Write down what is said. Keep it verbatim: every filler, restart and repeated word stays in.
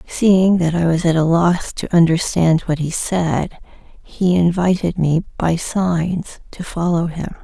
Seeing that I was at a loss to understand what he said, he invited me by signs to follow him.